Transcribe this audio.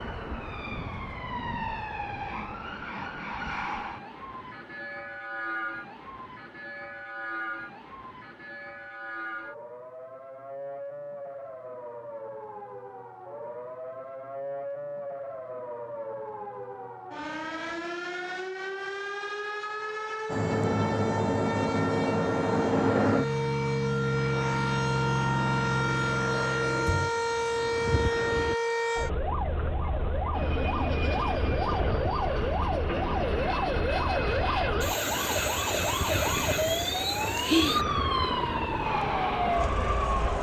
(no speech)